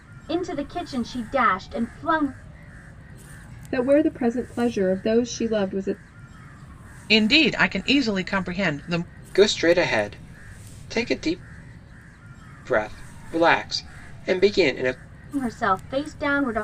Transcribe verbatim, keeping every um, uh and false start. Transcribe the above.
Into the kitchen she dashed and flung... That where the present pleasure of those she loved was at... Indeed, I can easily comprehend the... Go straight ahead. Take a deep breath, relax, and begin in a... herself face downward